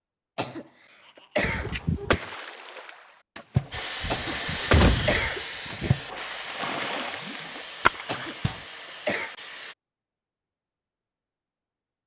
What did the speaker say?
(no speech)